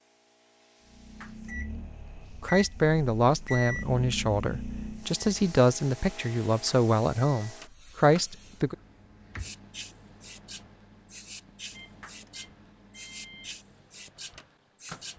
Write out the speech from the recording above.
Christ bearing the lost lamb on his shoulder, just as he does in the picture you love so well at home. Christ, the